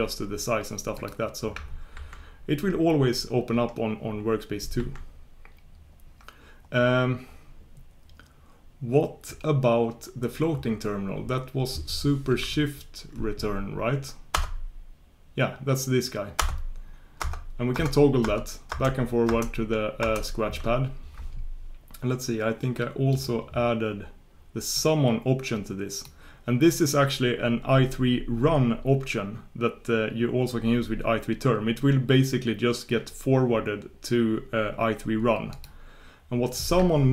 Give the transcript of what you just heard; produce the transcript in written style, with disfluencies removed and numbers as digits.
adjusted the size and stuff like that. So it will always open up on Workspace 2. What about the floating terminal? That was super shift return, right? Yeah, that's this guy. And we can toggle that back and forward to the scratch pad. And let's see, I think I also added the summon option to this. And this is actually an i3 run option that you also can use with i3 term. It will basically just get forwarded to i3 run. And what summon